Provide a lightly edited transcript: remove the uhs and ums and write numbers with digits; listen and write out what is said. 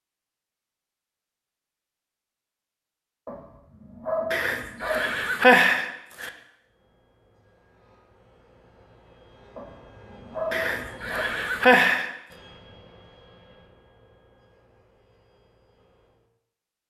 (no speech)